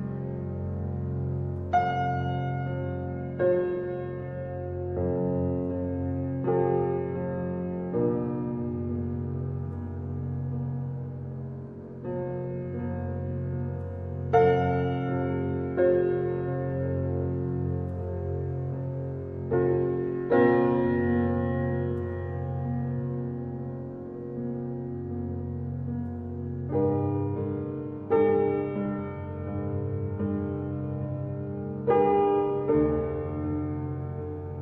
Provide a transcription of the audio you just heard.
(no speech)